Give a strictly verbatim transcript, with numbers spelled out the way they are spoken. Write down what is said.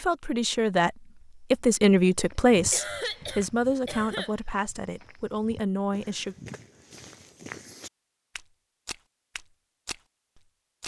felt pretty sure that, if this interview took place, his mother's account of what passed at it would only annoy and sugar.